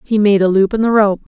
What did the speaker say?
He made a loop in the rope.